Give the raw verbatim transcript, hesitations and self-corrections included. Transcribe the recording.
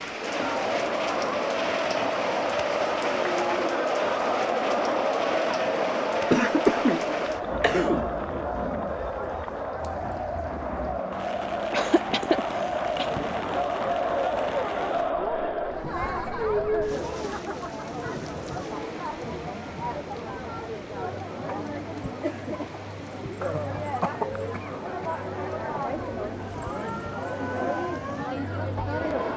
(no speech)